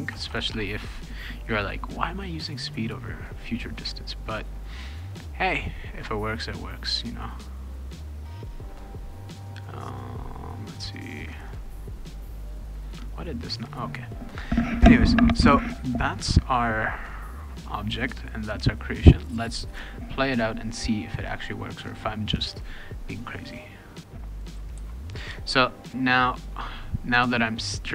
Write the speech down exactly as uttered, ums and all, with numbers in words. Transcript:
especially if you're like, why am I using speed over future distance? But hey, if it works, it works, you know. Um, let's see. Why did this not? Okay. Anyways, so that's our object and that's our creation. Let's play it out and see if it actually works or if I'm just being crazy. So now, now that I'm